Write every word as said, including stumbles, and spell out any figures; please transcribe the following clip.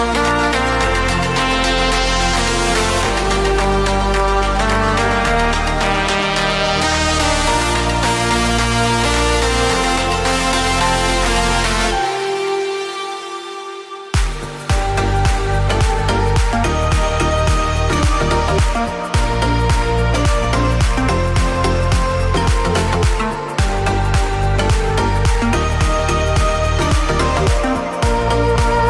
(no speech)